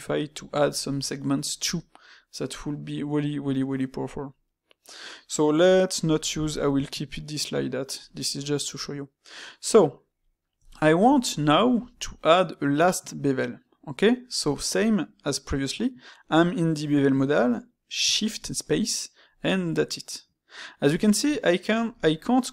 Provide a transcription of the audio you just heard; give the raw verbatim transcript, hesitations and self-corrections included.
to add some segments too. That will be really, really, really powerful. So let's not use, I will keep this like that. This is just to show you. So I want now to add a last bevel. Okay, so same as previously. I'm in the bevel modal, shift space, and that's it. As you can see, I can I can't